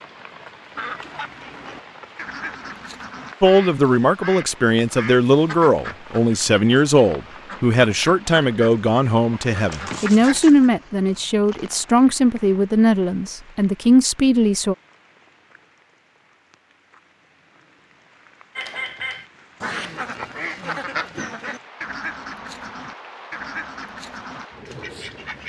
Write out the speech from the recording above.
Told of the remarkable experience of their little girl, only 7 years old, who had a short time ago gone home to heaven. It no sooner met than it showed its strong sympathy with the Netherlands, and the king speedily saw.